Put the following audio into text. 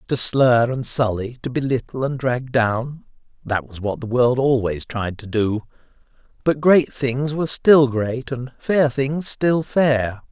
to slur and sully, to belittle and drag down. That was what the world always tried to do. But great things were still great, and fair things still fair.